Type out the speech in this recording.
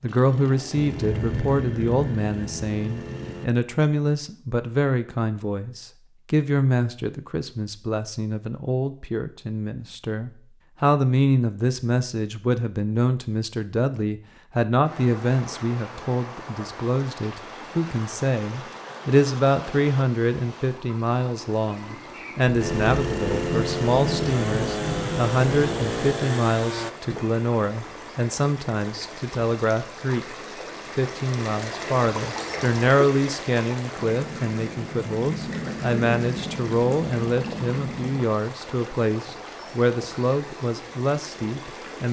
The girl who received it reported the old man as saying, in a tremulous but very kind voice, "Give your master the Christmas blessing of an old Puritan minister." How the meaning of this message would have been known to Mr. Dudley had not the events we have told disclosed it, who can say? It is about 350 miles long, and is navigable for small steamers 150 miles to Glenora, and sometimes to Telegraph Creek, 15 miles farther. After narrowly scanning the cliff and making footholds, I managed to roll and lift him a few yards to a place where the slope was less steep